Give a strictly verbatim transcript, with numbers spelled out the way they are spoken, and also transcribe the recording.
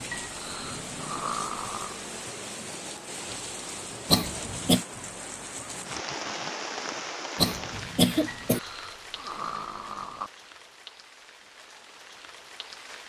(no speech)